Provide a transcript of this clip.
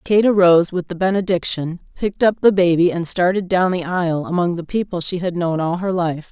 Kate arose with the benediction, picked up the baby, and started down the aisle among the people she had known all her life.